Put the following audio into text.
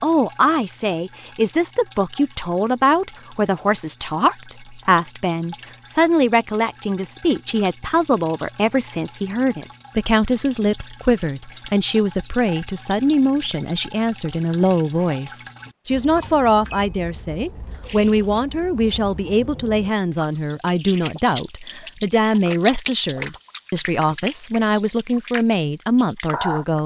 "Oh, I say, is this the book you told about, where the horses talked?" asked Ben, suddenly recollecting the speech he had puzzled over ever since he heard it. The Countess's lips quivered, and she was a prey to sudden emotion as she answered in a low voice. "She is not far off, I dare say. When we want her, we shall be able to lay hands on her, I do not doubt. Madame may rest assured. Registry office when I was looking for a maid a month or 2 ago.